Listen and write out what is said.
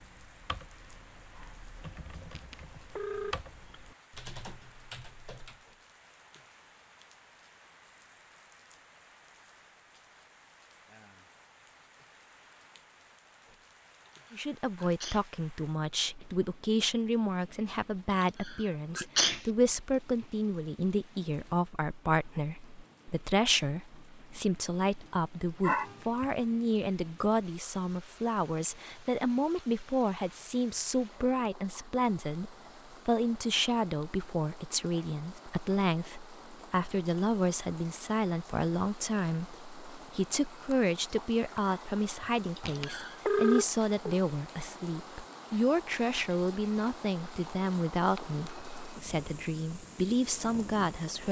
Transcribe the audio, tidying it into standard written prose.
You should avoid talking too much. It would occasion remarks and have a bad appearance to whisper continually in the ear of our partner. The treasure seemed to light up the wood far and near, and the gaudy summer flowers that a moment before had seemed so bright and splendid fell into shadow before its radiance. At length, after the lovers had been silent for a long time, he took courage to peer out from his hiding place, and he saw that they were asleep. "Your treasure will be nothing to them without me," said the dream. "Believe some god has